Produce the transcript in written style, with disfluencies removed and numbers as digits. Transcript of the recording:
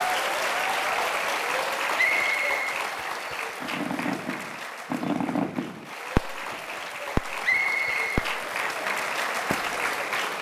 (no speech)